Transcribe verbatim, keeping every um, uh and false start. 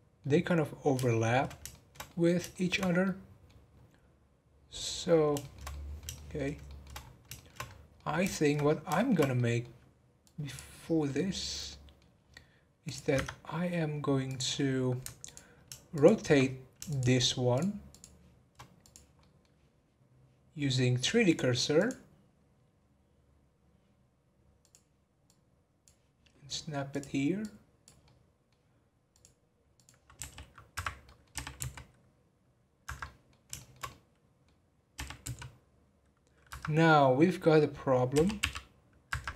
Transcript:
they kind of overlap with each other. So, okay, I think what I'm gonna make before this is that I am going to rotate this one using three D cursor, and snap it here. Now we've got a problem.